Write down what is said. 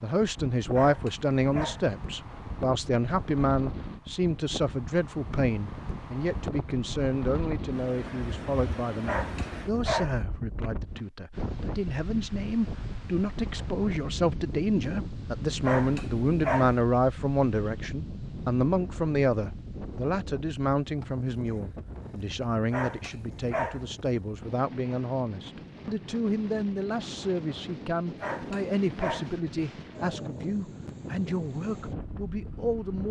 The host and his wife were standing on the steps, whilst the unhappy man seemed to suffer dreadful pain, and yet to be concerned only to know if he was followed by the man. "No, sir," replied the tutor, "but in heaven's name, do not expose yourself to danger." At this moment the wounded man arrived from one direction, and the monk from the other, the latter dismounting from his mule, and desiring that it should be taken to the stables without being unharnessed. "Do to him then the last service he can, by any possibility, ask of you, and your work will be all the more